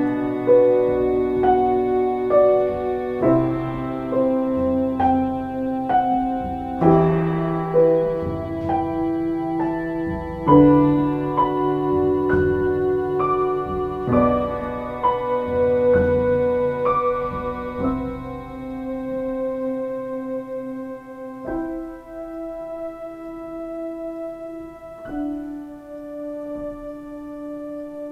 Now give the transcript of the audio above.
(no speech)